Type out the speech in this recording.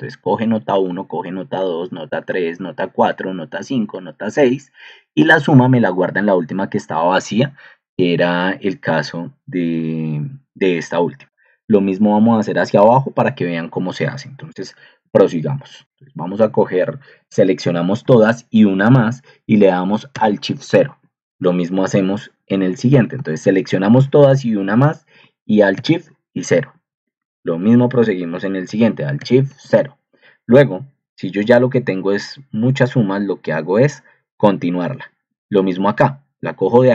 Entonces coge nota 1, coge nota 2, nota 3, nota 4, nota 5, nota 6 y la suma me la guarda en la última que estaba vacía, que era el caso de esta última. Lo mismo vamos a hacer hacia abajo para que vean cómo se hace. Entonces prosigamos. Entonces, vamos a coger, seleccionamos todas y una más y le damos al Shift 0. Lo mismo hacemos en el siguiente. Entonces seleccionamos todas y una más y al Shift y 0. Lo mismo proseguimos en el siguiente, al Shift 0. Luego, si yo ya lo que tengo es muchas sumas, lo que hago es continuarla. Lo mismo acá, la cojo de